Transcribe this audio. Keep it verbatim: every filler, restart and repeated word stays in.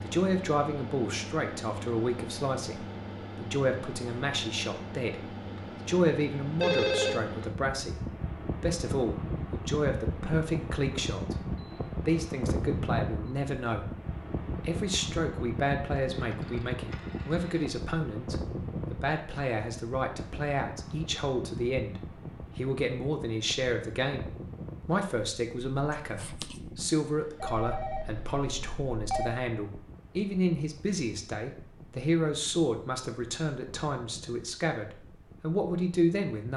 The joy of driving a ball straight after a week of slicing. The joy of putting a mashy shot dead. The joy of even a moderate stroke with a brassy. Best of all, the joy of the perfect cleek shot. These things the good player will never know. Every stroke we bad players make will be making, however good his opponent, the bad player has the right to play out each hole to the end. He will get more than his share of the game. My first stick was a Malacca, silver at the collar and polished horn as to the handle. Even in his busiest day, the hero's sword must have returned at times to its scabbard, and what would he do then with